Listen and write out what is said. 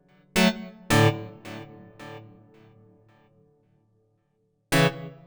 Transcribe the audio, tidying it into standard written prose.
(no speech)